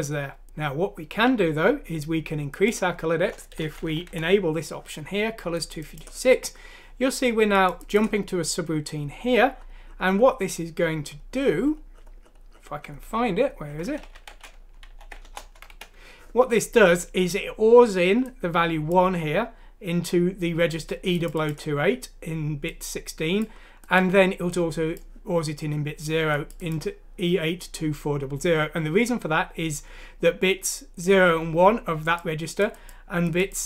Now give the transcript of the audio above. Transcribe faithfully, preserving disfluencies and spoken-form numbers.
there. Now what we can do though is we can increase our color depth if we enable this option here, colors two fifty-six. You'll see we're now jumping to a subroutine here, and what this is going to do, if I can find it, where is it? What this does is it ores in the value one here into the register E zero zero two eight in bit sixteen, and then it also ores it in in bit zero into E eight two four zero zero. And the reason for that is that bits zero and one of that register and bits